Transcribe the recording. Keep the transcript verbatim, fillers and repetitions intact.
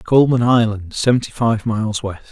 Coleman Island, seventy-five miles west.